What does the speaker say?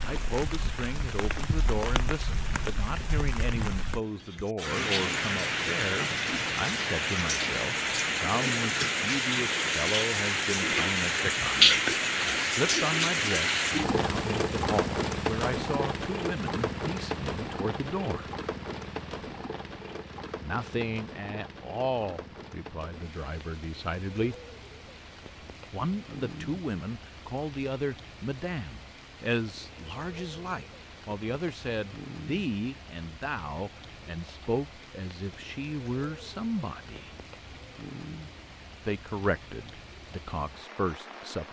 I pulled the string that opens the door and listened, but not hearing anyone close the door or come upstairs, I said to myself, some mischievous fellow has been playing a trick on me. Slipped on my dress and went out into the hall, where I saw two women hastening toward the door. Nothing at all, replied the driver decidedly. One of the two women called the other Madame, as large as life, while the other said thee and thou, and spoke as if she were somebody. They corrected Lecoq's first supposition.